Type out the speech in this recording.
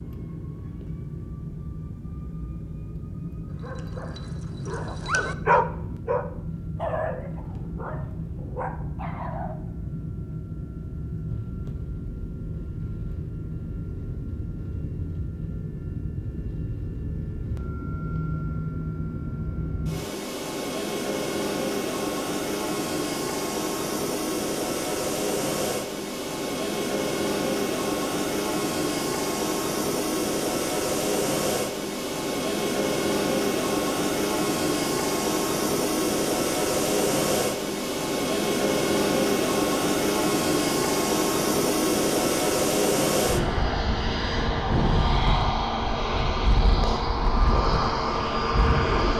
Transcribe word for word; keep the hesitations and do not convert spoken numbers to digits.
(no speech)